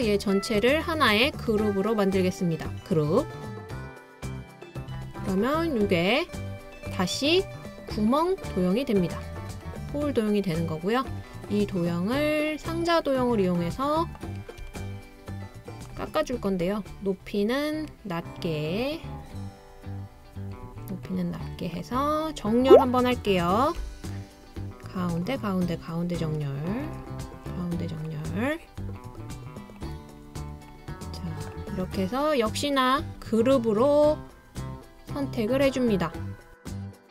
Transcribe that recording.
얘 전체를 하나의 그룹으로 만들겠습니다. 그룹. 그러면 이게 다시 구멍 도형이 됩니다. 홀 도형이 되는 거고요. 이 도형을 상자 도형을 이용해서 깎아줄 건데요. 높이는 낮게 해서 정렬 한번 할게요. 가운데 정렬. 자, 이렇게 해서 역시나 그룹으로 선택을 해줍니다.